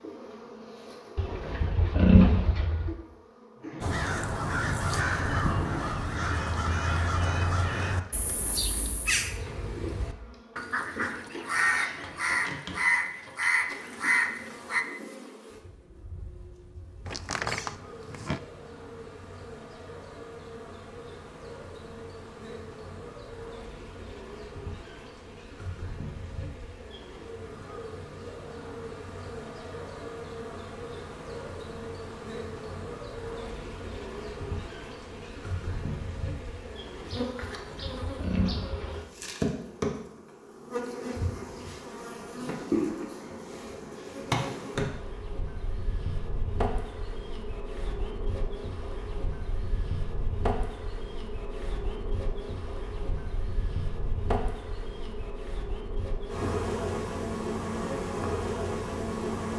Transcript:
(no speech)